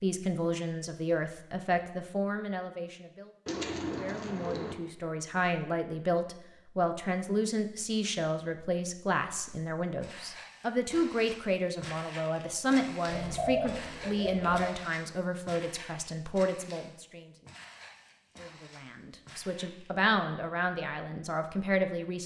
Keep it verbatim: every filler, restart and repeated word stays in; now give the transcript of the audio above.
These convulsions of the earth affect the form and elevation of buildings, rarely more than two stories high and lightly built, while translucent seashells replace glass in their windows. Of the two great craters of Mauna Loa, the summit one has frequently in modern times overflowed its crest and poured its molten streams over the land, which abound around the islands are of comparatively recent